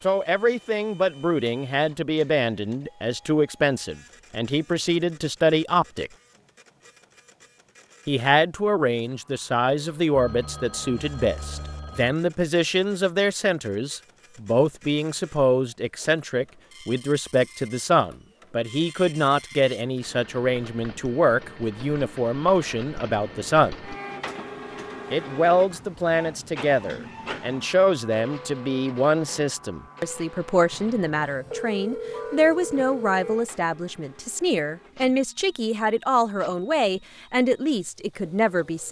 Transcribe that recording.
So everything but brooding had to be abandoned as too expensive, and he proceeded to study optics. He had to arrange the size of the orbits that suited best, then the positions of their centers, both being supposed eccentric with respect to the Sun. But he could not get any such arrangement to work with uniform motion about the Sun. It welds the planets together and shows them to be one system. Inversely proportioned in the matter of train, there was no rival establishment to sneer, and Miss Chicky had it all her own way, and at least it could never be